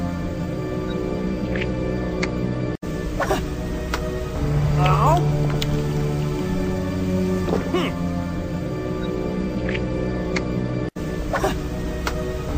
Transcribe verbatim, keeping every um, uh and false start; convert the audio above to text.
(no speech)